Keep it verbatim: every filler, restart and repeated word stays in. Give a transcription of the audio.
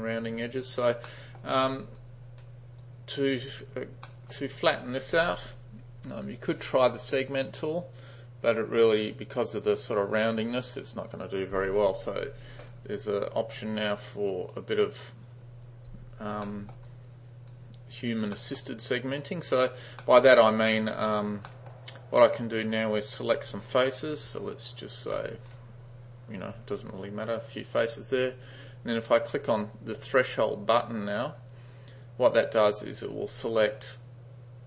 rounding edges. So um, to uh, to flatten this out, um, you could try the segment tool, but it really, because of the sort of roundingness, it's not going to do very well. So there's an option now for a bit of um, human assisted segmenting. So by that I mean um, what I can do now is select some faces. So let's just say, you know, it doesn't really matter, a few faces there. And then if I click on the threshold button now, what that does is it will select